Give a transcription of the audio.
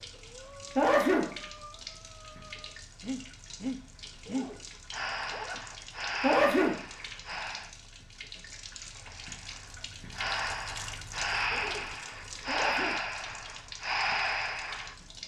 (no speech)